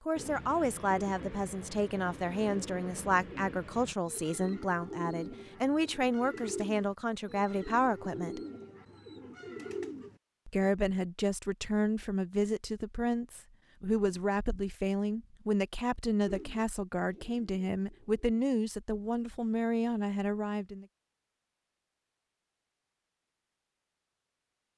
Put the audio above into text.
Of course, they're always glad to have the peasants taken off their hands during the slack agricultural season, Blount added, and we train workers to handle contragravity power equipment. Garabin had just returned from a visit to the prince, who was rapidly failing, when the captain of the castle guard came to him with the news that the wonderful Mariana had arrived in the